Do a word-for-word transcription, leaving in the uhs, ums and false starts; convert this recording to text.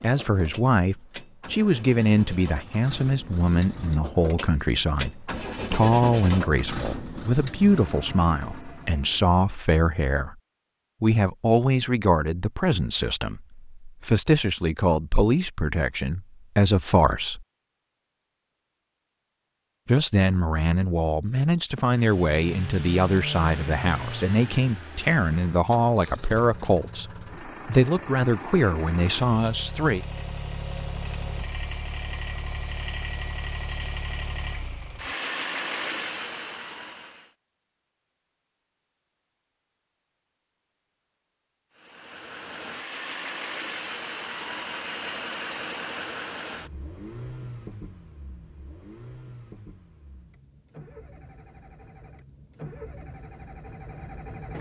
As for his wife, she was given in to be the handsomest woman in the whole countryside, tall and graceful, with a beautiful smile and soft, fair hair. We have always regarded the present system, facetiously called police protection, as a farce. Just then Moran and Wall managed to find their way into the other side of the house, and they came tearing into the hall like a pair of colts. They looked rather queer when they saw us three.